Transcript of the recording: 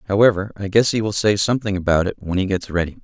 However, I guess he will say something about it when he gets ready.